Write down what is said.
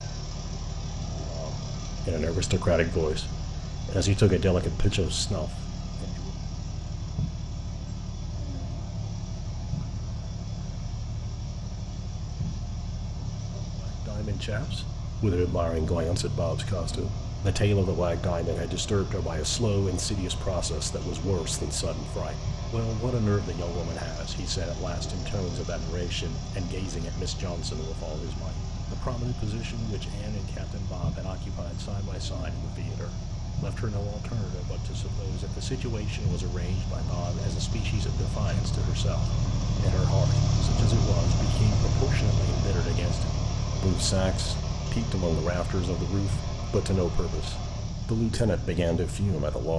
in an aristocratic voice, as he took a delicate pinch of snuff. Black Diamond chaps, with an admiring glance at Bob's costume. The tale of the Black Diamond had disturbed her by a slow, insidious process that was worse than sudden fright. "Well, what a nerve the young woman has," he said at last in tones of admiration, and gazing at Miss Johnson with all his might. The prominent position which Anne and Captain Bob had occupied side by side in the theater left her no alternative but to suppose that the situation was arranged by Bob as a species of defiance to herself, and her heart, such as it was, became proportionately embittered against him. Blue sacks peeked among the rafters of the roof, but to no purpose. The lieutenant began to fume at the law.